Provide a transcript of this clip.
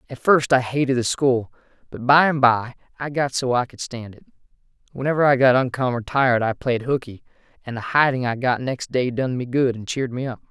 At first, I hated the school, but by and by, I got so I could stand it. Whenever I got uncommon tired, I played hooky, and the hiding I got next day done me good and cheered me up.